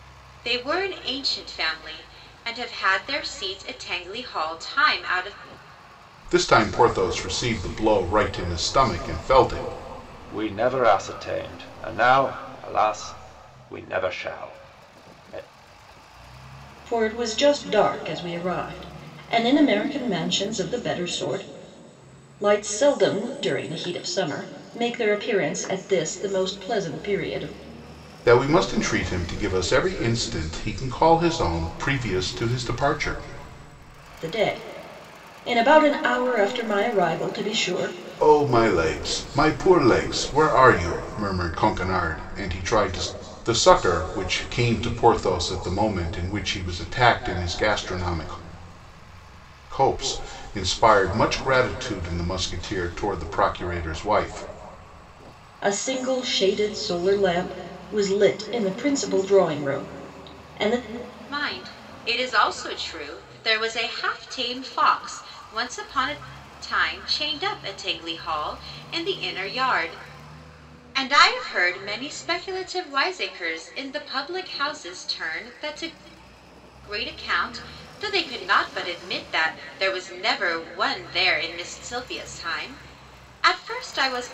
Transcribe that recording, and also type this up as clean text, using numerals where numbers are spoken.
They were an ancient family, and have had their seats at Tangley Hall time out of... This time Porthos received the blow right in his stomach and felt it. We never ascertained, and now, alas, we never shall. For it was just dark as we arrived, and in American mansions of the better sort, lights seldom, during the heat of summer, make their appearance at this the most pleasant period. That we must entreat him to give us every instant he can call his own previous to his departure. The day. In about an hour after my arrival, to be sure. Oh, my legs, my poor legs, where are you? Murmured Coquenard, and he tried to... The succor, which came to Porthos at the moment in which he was attacked in his gastronomic hopes, inspired much gratitude in the Musketeer toward the procurator's wife. A single shaded solar lamp was lit in the principal drawing-room, and the... Mind, it is also true that there was a half-tamed fox once upon a time chained up at Tangley Hall in the inner yard. And I have heard many speculative wiseacres in the public houses turn that to great account, though they could not but admit that there was never one there in Miss Sylvia's time. At first I was